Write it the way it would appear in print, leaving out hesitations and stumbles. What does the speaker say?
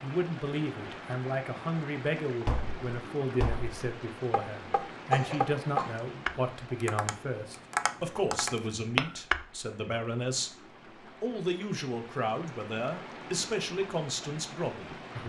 You wouldn't believe it, and like a hungry beggar would when a full dinner is set before her, and she does not know what to begin on first. Of course there was a meat, said the Baroness. All the usual crowd were there, especially Constance Broddle.